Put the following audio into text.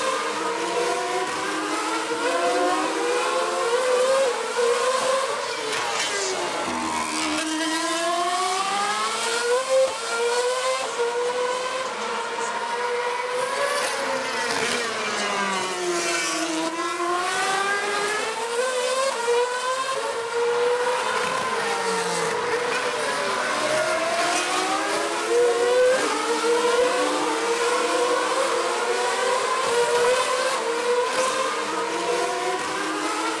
(no speech)